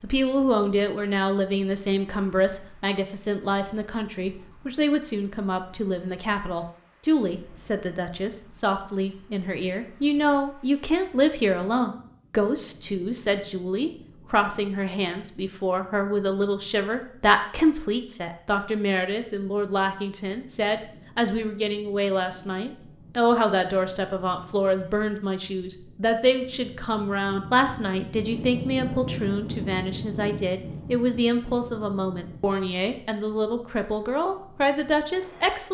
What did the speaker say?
The people who owned it were now living in the same cumbrous, magnificent life in the country, which they would soon come up to live in the capital. "Julie," said the Duchess, softly in her ear, "you know, you can't live here alone." "Ghosts, too," said Julie, crossing her hands before her with a little shiver. "That completes it," Dr. Meredith and Lord Lackington said as we were getting away last night. Oh, how that doorstep of Aunt Flora's burned my shoes. That they should come round last night. Did you think me a poltroon to vanish as I did? It was the impulse of a moment. "Fournier and the little cripple girl?" cried the Duchess. "Excellent!